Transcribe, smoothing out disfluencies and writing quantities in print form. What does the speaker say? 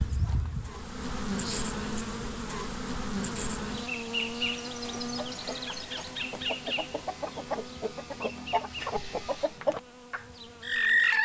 (no speech)